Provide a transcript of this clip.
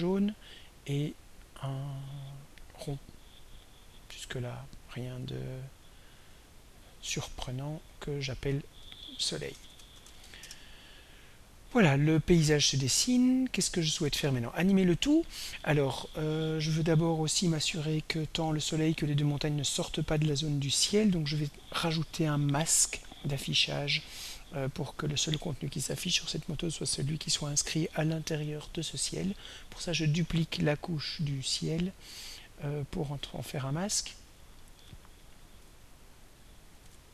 jaune et un rond. Jusque là, rien de surprenant que j'appelle soleil. Voilà, le paysage se dessine. Qu'est-ce que je souhaite faire maintenant? Animer le tout. Alors, je veux d'abord aussi m'assurer que tant le soleil que les deux montagnes ne sortent pas de la zone du ciel. Donc je vais rajouter un masque d'affichage pour que le seul contenu qui s'affiche sur cette moto soit celui qui soit inscrit à l'intérieur de ce ciel. Pour ça, je duplique la couche du ciel pour en faire un masque.